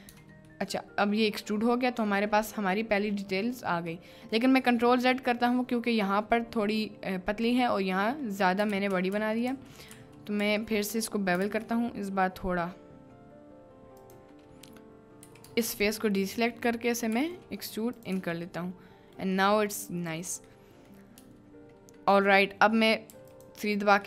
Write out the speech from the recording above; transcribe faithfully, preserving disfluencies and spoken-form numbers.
अच्छा, अब ये एक्सट्रूड हो गया तो हमारे पास हमारी पहली डिटेल्स आ गई। लेकिन मैं कंट्रोल जेड करता हूँ क्योंकि यहाँ पर थोड़ी पतली है और यहाँ ज़्यादा मैंने बड़ी बना दिया। तो मैं फिर से इसको बेवल करता हूँ। इस बार थोड़ा इस फेस को डिसेलेक्ट करके इसे मैं एक्सट्रूड इन कर लेता हूँ and now it's nice. All right, अब मैं थ्री दबा